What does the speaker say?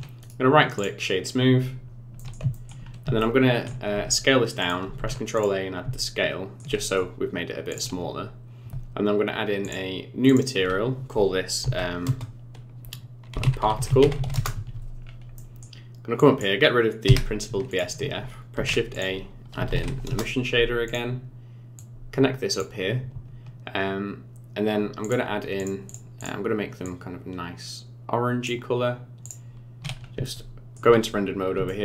I'm going to right click, shade smooth, and then I'm going to scale this down, press Ctrl A and add the scale, just so we've made it a bit smaller. And then I'm going to add in a new material, call this particle. I'm going to come up here, get rid of the principled BSDF, press Shift A, add in an emission shader again, connect this up here, and then I'm going to add in, I'm going to make them kind of a nice orangey colour. Just go into rendered mode over here.